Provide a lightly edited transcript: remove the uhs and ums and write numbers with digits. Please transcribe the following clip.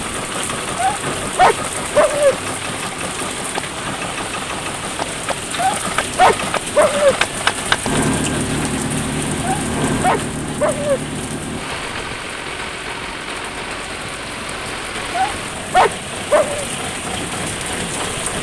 (no speech)